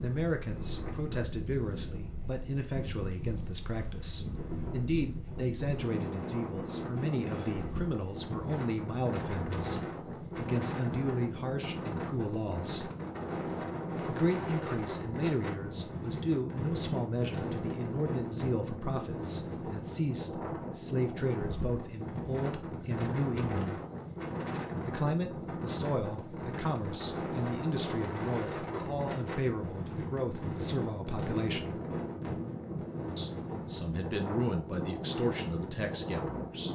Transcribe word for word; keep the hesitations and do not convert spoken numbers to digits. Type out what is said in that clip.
The Americans protested vigorously, but ineffectually, against this practice. Indeed, they exaggerated its evils, for many of the criminals were only mild offenders against unduly harsh and cruel laws. The great increase in later years was due in no small measure to the inordinate zeal for profits that seized slave traders both in Old and in New England. The climate, the soil, the commerce, and the industry of the North were all unfavorable to the growth of a servile population. Some had been ruined by the extortion of the tax gatherers.